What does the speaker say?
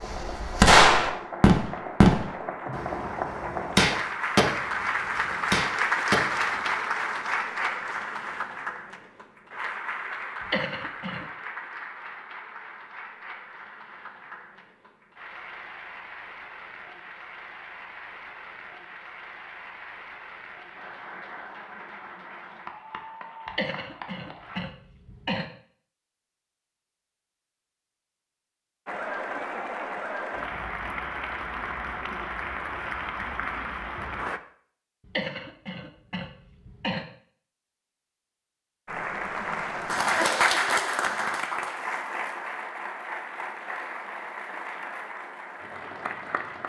(no speech)